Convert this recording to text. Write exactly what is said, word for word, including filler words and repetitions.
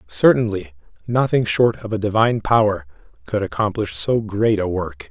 Certainly, nothing short of a divine power could accomplish so great a work.